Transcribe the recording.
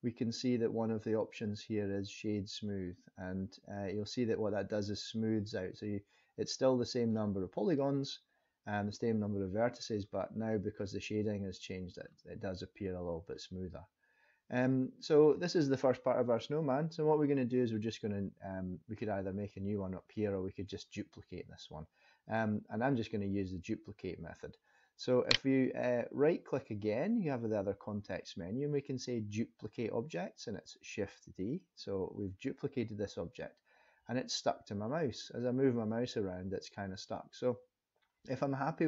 we can see that one of the options here is shade smooth, and you'll see that what that does is smooths out. So it's still the same number of polygons and the same number of vertices, but now because the shading has changed, it does appear a little bit smoother. So this is the first part of our snowman. So what we're going to do is we're just going to, we could either make a new one up here, or we could just duplicate this one. And I'm just going to use the duplicate method. So if you right click again, you have the other context menu, and we can say duplicate objects, and it's Shift D. So we've duplicated this object and it's stuck to my mouse. As I move my mouse around, it's kind of stuck. So if I'm happy